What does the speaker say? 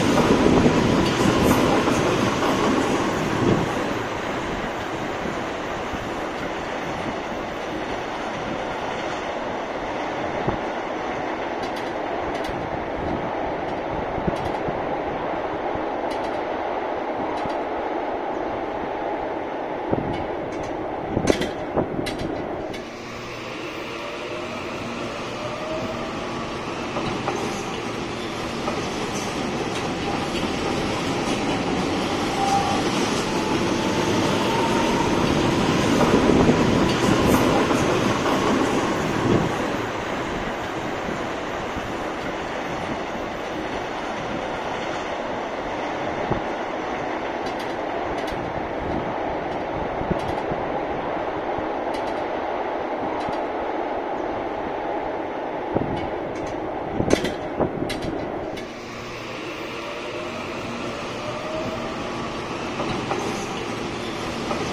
(no speech)